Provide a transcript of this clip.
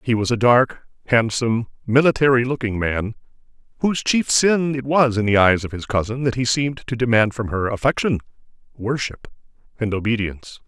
He was a dark, handsome, military-looking man, whose chief sin it was in the eyes of his cousin that he seemed to demand from her affection, worship, and obedience.